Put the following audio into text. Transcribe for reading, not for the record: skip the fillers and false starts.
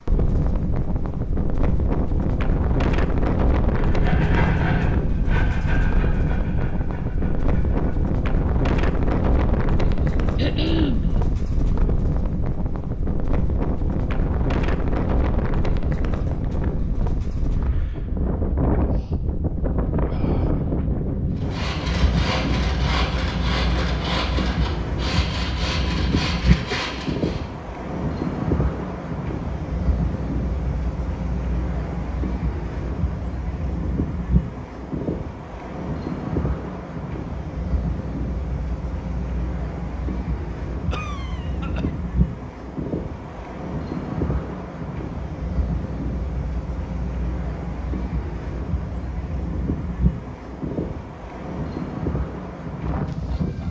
(no speech)